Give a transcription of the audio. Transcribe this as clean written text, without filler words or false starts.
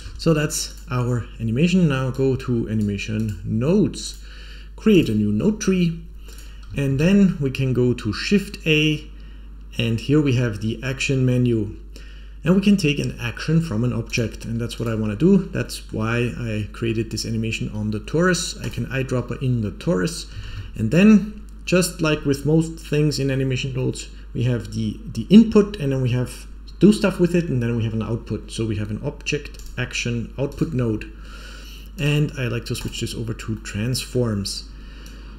So that's our animation. Now go to animation nodes, create a new node tree, and then we can go to Shift A, and here we have the action menu. And we can take an action from an object, and that's what I want to do. That's why I created this animation on the torus. I can eyedropper in the torus, and then just like with most things in animation nodes, we have the input, and then we have do stuff with it, and then we have an output. So we have an object action output node, and I like to switch this over to transforms.